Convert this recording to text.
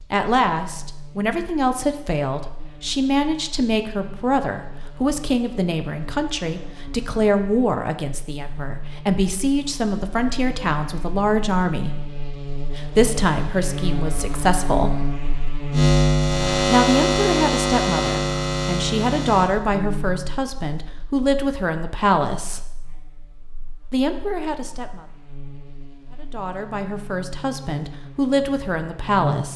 At last, when everything else had failed, she managed to make her brother, who was king of the neighboring country, declare war against the emperor and besiege some of the frontier towns with a large army. This time her scheme was successful. Now the emperor had a stepmother, and she had a daughter by her first husband who lived with her in the palace. The emperor had a stepmother, had a daughter by her first husband who lived with her in the palace.